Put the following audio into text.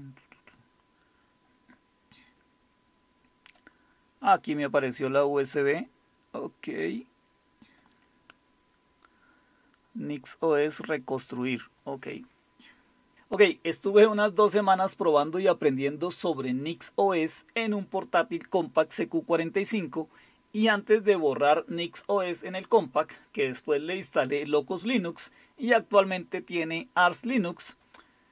Aquí me apareció la USB. Ok. NixOS reconstruir. Ok, estuve unas 2 semanas probando y aprendiendo sobre NixOS en un portátil Compaq CQ45 y antes de borrar NixOS en el Compaq, que después le instalé Locus Linux y actualmente tiene Arch Linux,